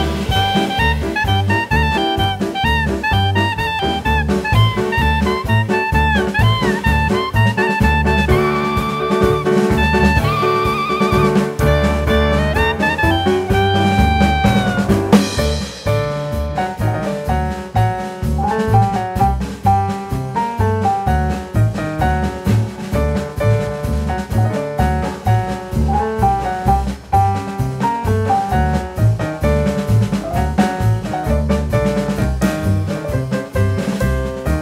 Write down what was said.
(no speech)